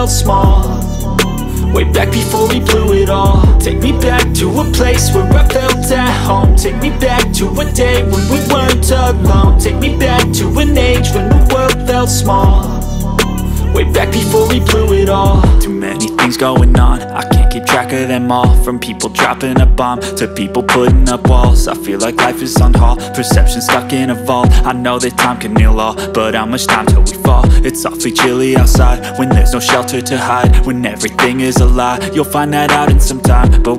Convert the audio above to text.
small, way back before we blew it all. Take me back to a place where I felt at home. Take me back to a day when we weren't alone. Take me back to an age when the world felt small, way back before we blew it all. Too many things going on, I can't keep track of them all. From people dropping a bomb to people putting up walls. I feel like life is on hold, perception stuck in a vault. I know that time can heal all, but how much time till we fall? It's awfully chilly outside when there's no shelter to hide. When everything is a lie, you'll find that out in some time. But